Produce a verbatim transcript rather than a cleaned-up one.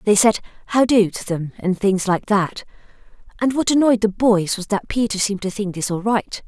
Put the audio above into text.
They said "how do" to them and things like that. And what annoyed the boys was that Peter seemed to think this all right.